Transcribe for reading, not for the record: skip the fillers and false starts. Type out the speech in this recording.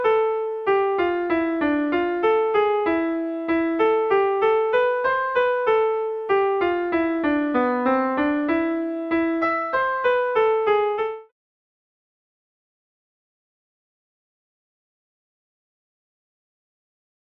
(no speech)